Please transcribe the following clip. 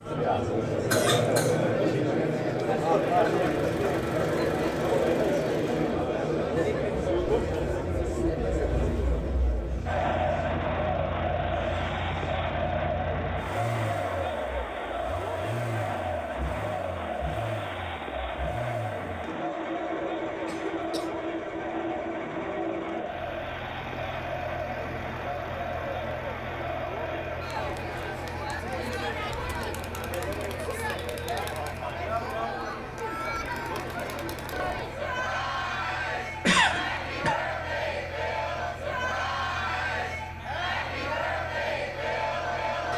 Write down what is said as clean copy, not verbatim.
(no speech)